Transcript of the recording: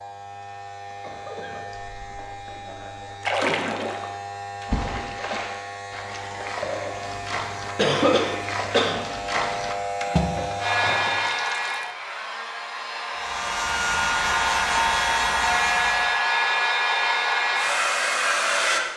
(no speech)